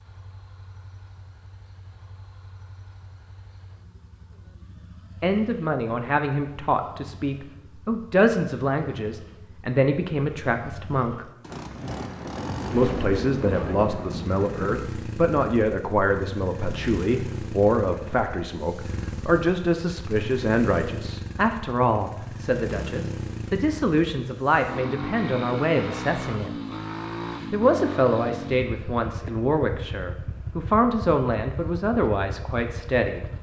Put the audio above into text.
End of money on having him taught to speak dozens of languages, and then he became a Trappist monk. Most places that have lost the smell of earth, but not yet acquired the smell of patchouli, or of factory smoke, are just as suspicious and righteous. After all, said the Duchess, the dissolutions of life may depend on our way of assessing it. There was a fellow I stayed with once in Warwickshire, who farmed his own land but was otherwise quite steady.